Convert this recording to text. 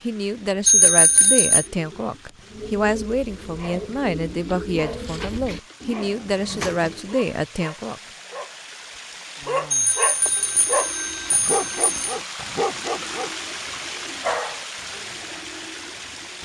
He knew that I should arrive today at 10 o'clock. He was waiting for me at 9 at the Barrière de Fontainebleau. He knew that I should arrive today at 10 o'clock.